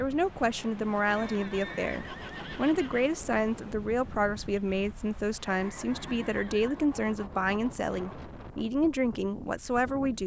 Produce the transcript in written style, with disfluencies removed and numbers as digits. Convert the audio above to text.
There was no question of the morality of the affair. One of the greatest signs of the real progress we have made since those times seems to be that our daily concerns of buying and selling, eating and drinking, whatsoever we